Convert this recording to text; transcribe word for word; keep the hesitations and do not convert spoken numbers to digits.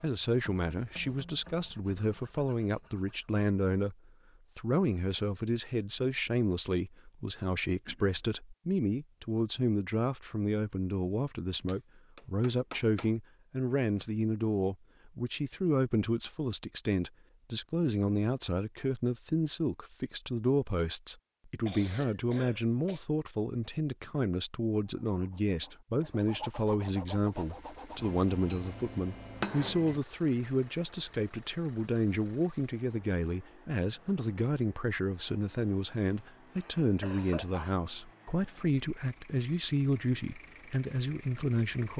As a social matter, she was disgusted with her for following up the rich landowner. Throwing herself at his head so shamelessly was how she expressed it. Mimi, towards whom the draught from the open door wafted the smoke, rose up choking, and ran to the inner door, which she threw open to its fullest extent, disclosing on the outside a curtain of thin silk fixed to the door-posts. It would be hard to imagine more thoughtful and tender kindness towards an honoured guest. Both managed to follow his example, to the wonderment of the footman, who saw the three who had just escaped a terrible danger walking together gaily as, under the guiding pressure of Sir Nathaniel's hand, they turned to re-enter the house. "Quite free to act as you see your duty, and as your inclination